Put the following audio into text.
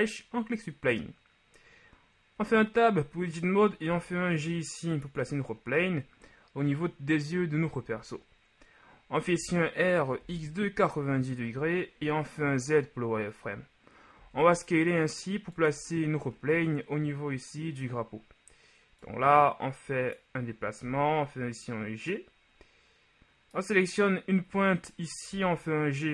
on clique sur Plane. On fait un tab pour Edit Mode et on fait un G ici pour placer notre plane au niveau des yeux de notre perso. On fait ici un R X2 90 degrés et on fait un Z pour le wireframe. On va scaler ainsi pour placer notre plane au niveau ici du grappot. Donc là, on fait un déplacement, on fait ici un G. On sélectionne une pointe ici, on fait un G